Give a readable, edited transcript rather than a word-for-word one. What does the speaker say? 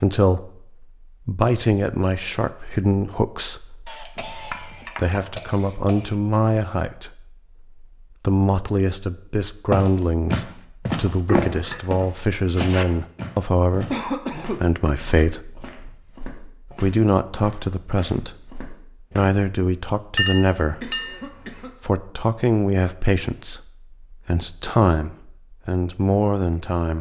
until, biting at my sharp hidden hooks, they have to come up unto my height, the motliest abyss groundlings to the wickedest of all fishers of men. However, and my fate, we do not talk to the present, neither do we talk to the never. For talking we have patience, and time, and more than time.